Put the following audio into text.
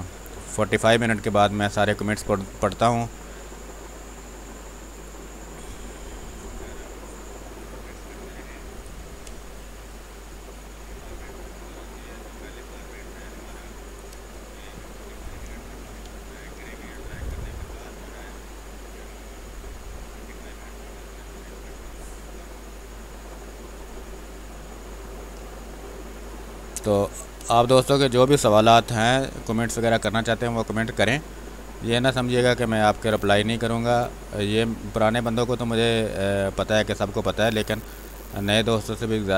45 minute के बाद मैं सारे कमेंट्स पढ़ता हूँ। तो आप दोस्तों के जो भी सवालात हैं, कमेंट्स वगैरह करना चाहते हैं वो कमेंट करें। ये ना समझिएगा कि मैं आपके रिप्लाई नहीं करूँगा। ये पुराने बंदों को तो मुझे पता है कि सबको पता है, लेकिन नए दोस्तों से भी